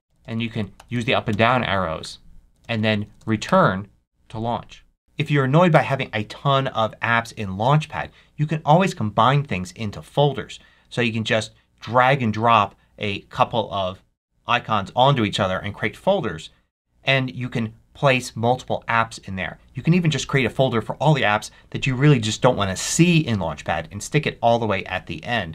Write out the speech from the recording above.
and you can use the up and down arrows and then return to launch. If you're annoyed by having a ton of apps in Launchpad, you can always combine things into folders. So you can just drag and drop a couple of icons onto each other and create folders. And you can place multiple apps in there. You can even just create a folder for all the apps that you really just don't want to see in Launchpad and stick it all the way at the end.